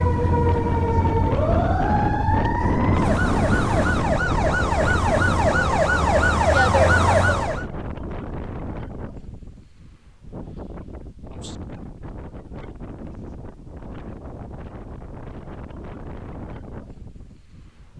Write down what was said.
(no speech)